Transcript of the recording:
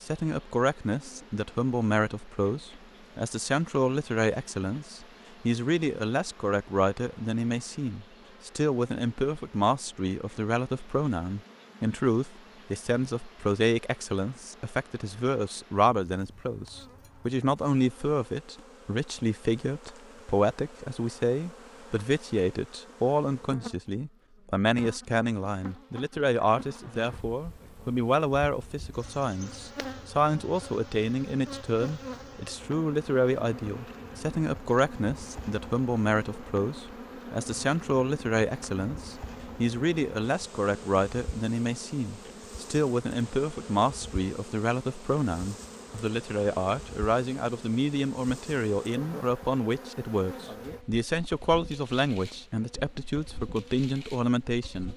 setting up correctness, that humble merit of prose, as the central literary excellence, he is really a less correct writer than he may seem, still with an imperfect mastery of the relative pronoun. In truth, his sense of prosaic excellence affected his verse rather than his prose, which is not only fervid, richly figured, poetic, as we say, but vitiated, all unconsciously, by many a scanning line. The literary artist, therefore, will be well aware of physical science, science also attaining in its turn its true literary ideal, setting up correctness, that humble merit of prose, as the central literary excellence. He is really a less correct writer than he may seem, still with an imperfect mastery of the relative pronoun, of the literary art arising out of the medium or material in or upon which it works, the essential qualities of language and its aptitudes for contingent ornamentation,